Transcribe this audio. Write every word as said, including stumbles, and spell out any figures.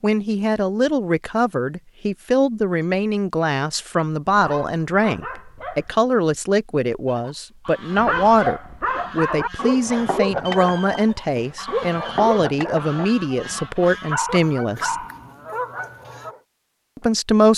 When he had a little recovered, he filled the remaining glass from the bottle and drank. A colorless liquid it was, but not water, with a pleasing faint aroma and taste, and a quality of immediate support and stimulus. Happens to most